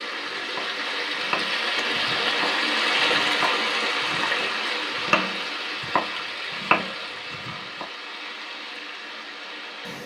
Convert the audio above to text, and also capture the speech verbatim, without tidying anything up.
(no speech)